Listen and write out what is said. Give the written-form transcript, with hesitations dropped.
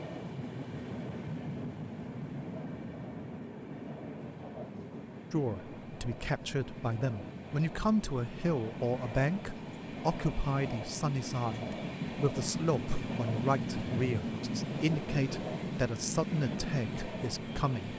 Sure, to be captured by them. When you come to a hill or a bank, occupy the sunny side, with the slope on your right rear to indicate that a sudden attack is coming.